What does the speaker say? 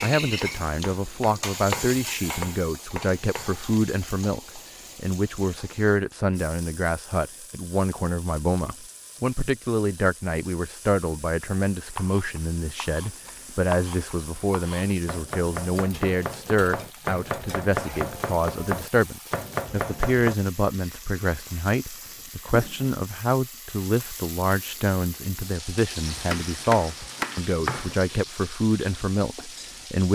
I happened at the time to have a flock of about 30 sheep and goats, which I kept for food and for milk, and which were secured at sundown in the grass hut at one corner of my boma. One particularly dark night we were startled by a tremendous commotion in this shed, but as this was before the man-eaters were killed, no one dared stir out to investigate the cause of the disturbance. As the piers and abutments progressed in height, the question of how to lift the large stones into their positions had to be solved. Goats, which I kept for food and for milk,